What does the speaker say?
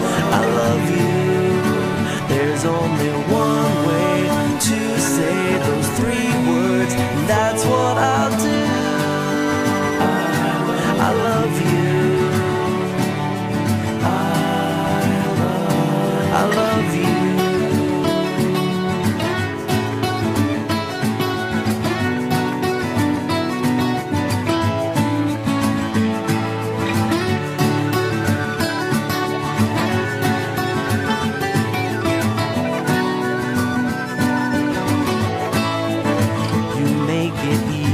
I love you. There's only one way to say those 3 words, and that's what I'll do. I love you. I love you.